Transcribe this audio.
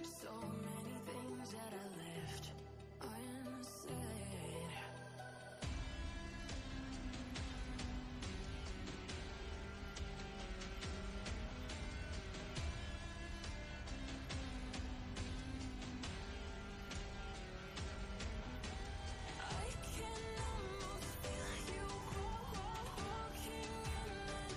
So many things that I left unsaid. I can almost feel you walking in the